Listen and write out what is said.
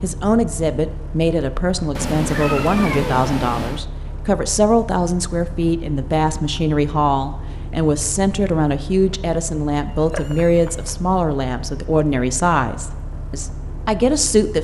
His own exhibit, made at a personal expense of over $100,000, covered several thousand square feet in the vast machinery hall and was centered around a huge Edison lamp built of myriads of smaller lamps of ordinary size. I get a suit that